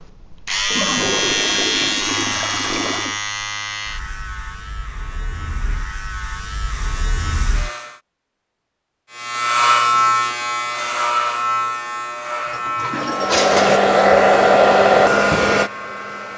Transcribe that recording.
(no speech)